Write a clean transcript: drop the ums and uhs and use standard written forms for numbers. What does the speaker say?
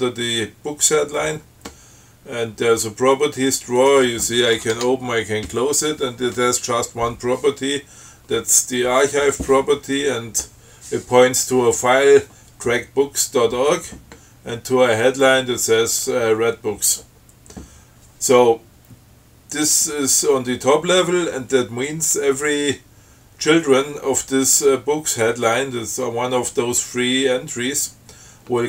the book set line, and there's a properties drawer. You see I can open, I can close it, and it has just one property. That's the archive property, and it points to a file trackbooks.org and to a headline that says Red Books. So this is on the top level, and that means every children of this book's headline, that's one of those 3 entries, will